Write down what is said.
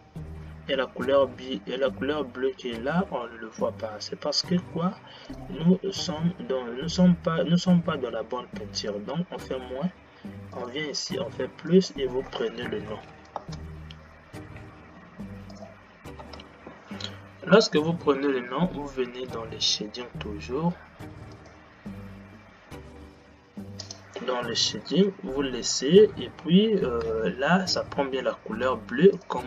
Et la couleur bleue qui est là, on ne le voit pas. C'est parce que quoi? Nous sommes pas dans la bonne peinture. Donc on fait moins. On vient ici, on fait plus et vous prenez le nom. Lorsque vous prenez le nom, vous venez dans les shading toujours. Dans le shading, vous laissez et puis là ça prend bien la couleur bleue comme